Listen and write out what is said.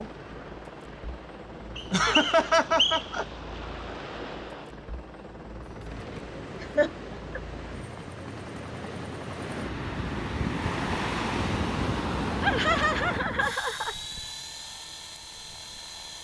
(no speech)